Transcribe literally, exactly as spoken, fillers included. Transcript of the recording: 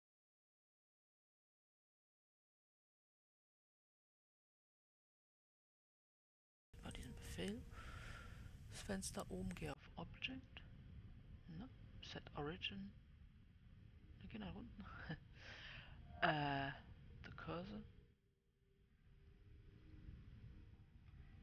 Über diesen Befehl. Das Fenster oben, gehe auf Object. Ne? Set Origin. Wir gehen nach unten. äh, the Cursor.